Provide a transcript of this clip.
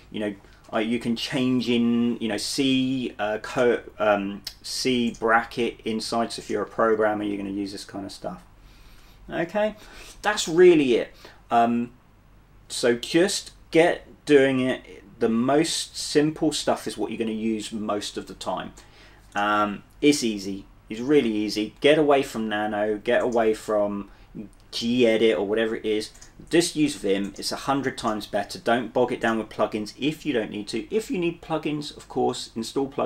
you can change in, C bracket inside. So if you're a programmer, you're going to use this kind of stuff. Okay, that's really it. So just get doing it. The most simple stuff is what you're going to use most of the time. It's easy. It's really easy. Get away from Nano. Get away from Gedit or whatever it is. Just use Vim. It's 100 times better. Don't bog it down with plugins if you don't need to. If you need plugins, of course, install plugins.